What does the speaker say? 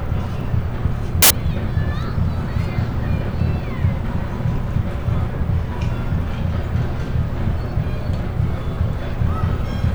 (no speech)